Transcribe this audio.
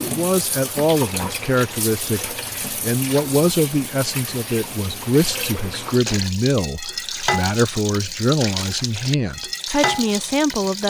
was at all events characteristic, and what was of the essence of it was grist to his scribbling mill, matter for his journalizing hand. Fetch me a sample of that